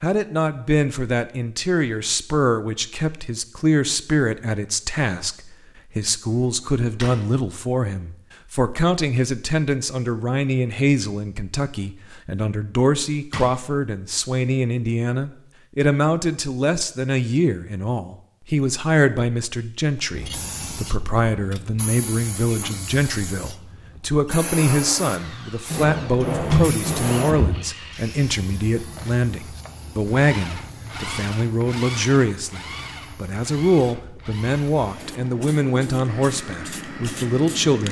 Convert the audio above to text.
Had it not been for that interior spur which kept his clear spirit at its task, his schools could have done little for him. For counting his attendance under Riney and Hazel in Kentucky, and under Dorsey, Crawford, and Swaney in Indiana, it amounted to less than a year in all. He was hired by Mr. Gentry, the proprietor of the neighboring village of Gentryville, to accompany his son with a flatboat of produce to New Orleans and intermediate landing. The wagon, the family rode luxuriously, but as a rule, the men walked and the women went on horseback, with the little children